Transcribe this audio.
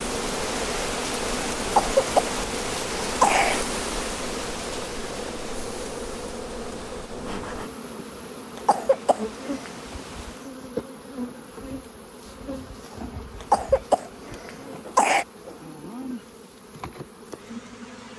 (no speech)